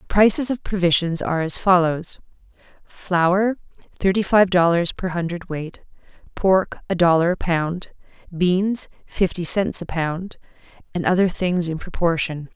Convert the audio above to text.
Prices of provisions are as follows. Flour, $35 per hundredweight. Pork, $1 a pound. Beans, 50 cents a pound. And other things in proportion.